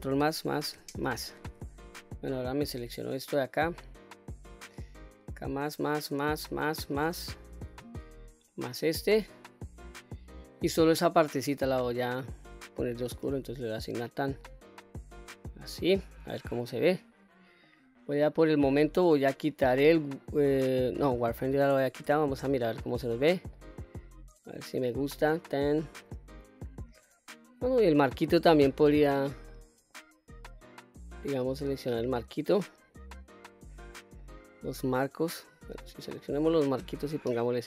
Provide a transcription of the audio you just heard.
más. Bueno, ahora me selecciono esto de acá. Acá más este. Y solo esa partecita la voy a poner de oscuro, entonces le voy a asignar tan. Así, a ver cómo se ve. Por el momento voy a quitar no, Warframe ya lo voy a quitar. Vamos a mirar cómo se nos ve. A ver si me gusta. Bueno, y el marquito también podría, digamos, seleccionar el marquito. Los marcos. Bueno, si seleccionemos los marquitos y pongámosles